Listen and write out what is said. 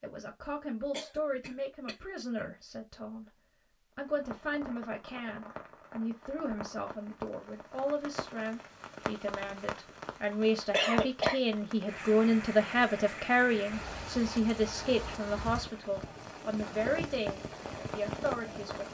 "It was a cock and bull story to make him a prisoner," said Tom. "I'm going to find him if I can." And he threw himself on the door with all of his strength, he demanded, and raised a heavy cane he had grown into the habit of carrying since he had escaped from the hospital on the very day that the authorities were